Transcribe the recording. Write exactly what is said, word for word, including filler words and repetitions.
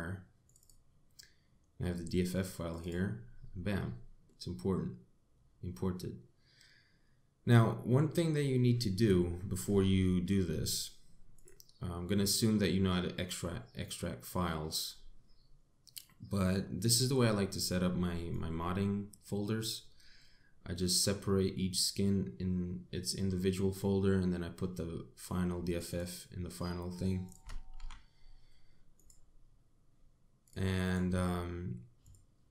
I have the D F F file here. Bam, it's important, imported. Now, one thing that you need to do before you do this, uh, I'm going to assume that you know how to extract extract files, but this is the way I like to set up my my modding folders. I just separate each skin in its individual folder, and then I put the final D F F in the final thing. And um,